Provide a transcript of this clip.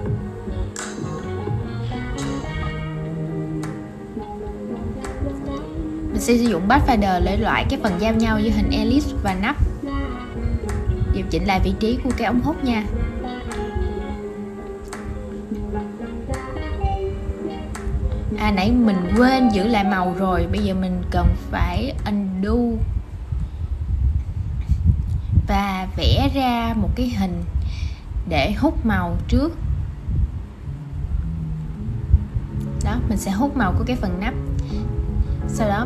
Mình sẽ sử dụng Pathfinder để loại cái phần giao nhau giữa hình elix và nắp. Điều chỉnh lại vị trí của cái ống hút nha. Nãy mình quên giữ lại màu rồi, bây giờ mình cần phải undo và vẽ ra một cái hình để hút màu trước. Đó, mình sẽ hút màu của cái phần nắp. Sau đó